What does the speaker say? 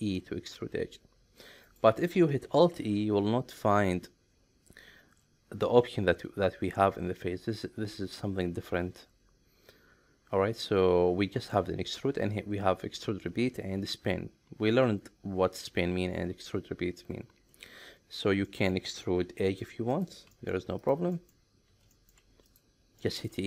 E to extrude edge. But if you hit Alt E, you will not find the option that we have in the face. This is something different. Alright, so we just have an extrude, and here we have extrude repeat and spin. We learned what spin mean and extrude repeat mean. So you can extrude edge if you want, there is no problem. Just hit E.